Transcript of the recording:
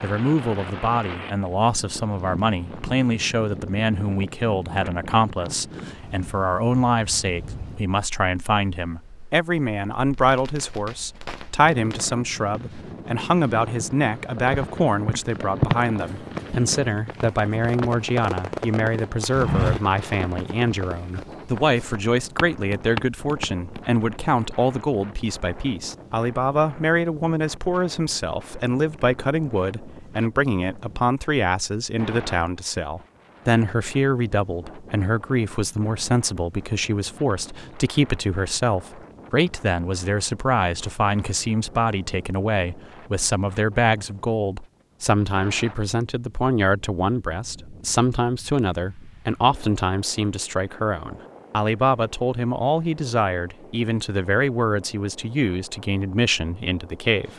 The removal of the body and the loss of some of our money plainly show that the man whom we killed had an accomplice, and for our own lives' sake, we must try and find him. Every man unbridled his horse, tied him to some shrub, and hung about his neck a bag of corn which they brought behind them. Consider that by marrying Morgiana, you marry the preserver of my family and your own. The wife rejoiced greatly at their good fortune, and would count all the gold piece by piece. Ali Baba married a woman as poor as himself, and lived by cutting wood, and bringing it upon 3 asses into the town to sell. Then her fear redoubled, and her grief was the more sensible because she was forced to keep it to herself. Great then was their surprise to find Cassim's body taken away, with some of their bags of gold. Sometimes she presented the poniard to one breast, sometimes to another, and oftentimes seemed to strike her own. Ali Baba told him all he desired, even to the very words he was to use to gain admission into the cave.